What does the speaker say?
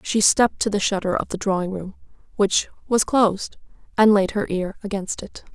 She stepped to the shutter of the drawing-room, which was closed, and laid her ear against it.